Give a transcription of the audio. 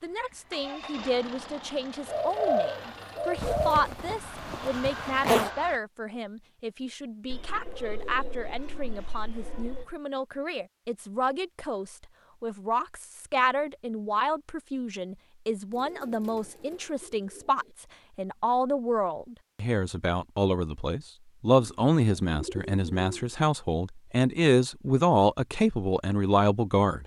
The next thing he did was to change his own name, for he thought this would make matters better for him if he should be captured after entering upon his new criminal career. Its rugged coast, with rocks scattered in wild profusion, is one of the most interesting spots in all the world. Hares about all over the place, loves only his master and his master's household, and is, withal, a capable and reliable guard.